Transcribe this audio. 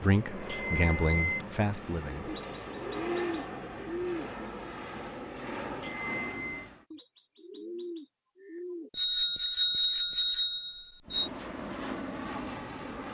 Drink, gambling, fast living.